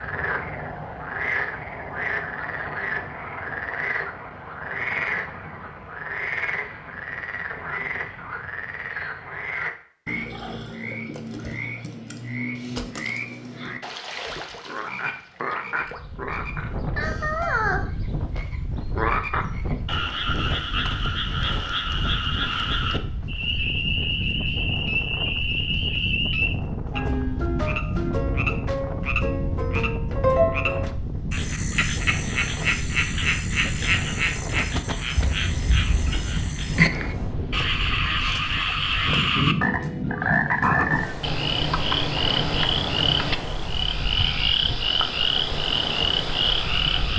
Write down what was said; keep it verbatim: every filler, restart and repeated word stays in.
(no speech)